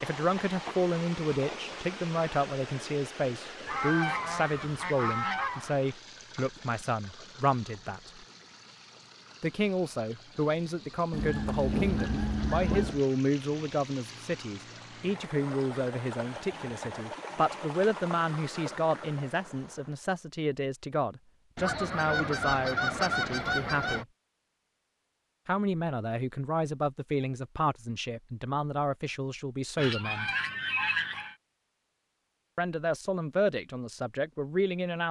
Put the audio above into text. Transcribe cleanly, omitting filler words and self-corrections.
If a drunkard have fallen into a ditch, take them right up where they can see his face, bruised, savage and swollen, and say, "Look, my son, Rum did that." The king also, who aims at the common good of the whole kingdom, by his rule moves all the governors of cities, each of whom rules over his own particular city. But the will of the man who sees God in his essence of necessity adheres to God, just as now we desire of necessity to be happy. How many men are there who can rise above the feelings of partisanship and demand that our officials shall be sober men? Render their solemn verdict on the subject were reeling in and out